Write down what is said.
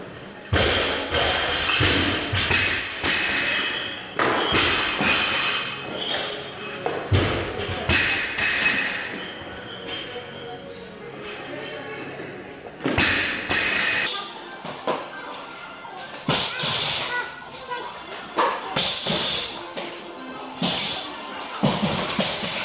(no speech)